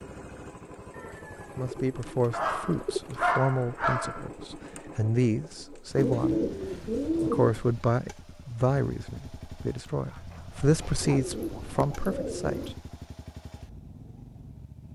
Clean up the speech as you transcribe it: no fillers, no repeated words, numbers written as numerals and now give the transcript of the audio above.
must be perforce the fruits of formal principles, and these, say one, of course, would by thy reasoning be destroyed. For this proceeds from perfect sight,